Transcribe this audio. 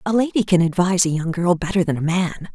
A lady can advise a young girl better than a man.